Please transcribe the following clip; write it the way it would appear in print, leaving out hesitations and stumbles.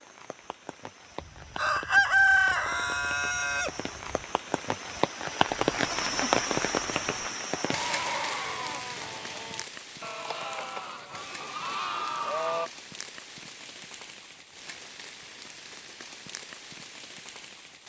(no speech)